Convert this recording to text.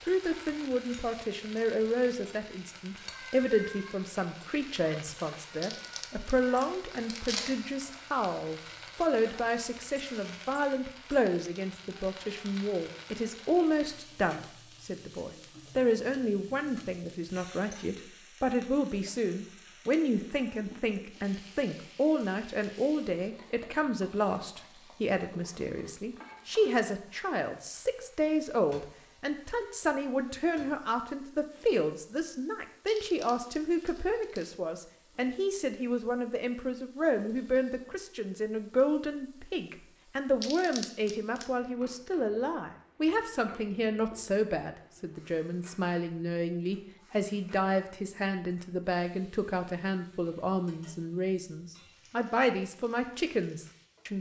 Through the thin wooden partition there arose at that instant, evidently from some creature ensconced there, a prolonged and prodigious howl, followed by a succession of violent blows against the partition wall. "It is almost done," said the boy. "There is only one thing that is not right yet, but it will be soon. When you think and think and think all night and all day, it comes at last," he added mysteriously. "She has a child 6 days old, and Tant Sannie would turn her out into the fields this night. Then she asked him who Copernicus was, and he said he was one of the emperors of Rome who burned the Christians in a golden pig, and the worms ate him up while he was still alive." "We have something here not so bad," said the German, smiling knowingly, as he dived his hand into the bag and took out a handful of almonds and raisins. "I buy these for my chickens."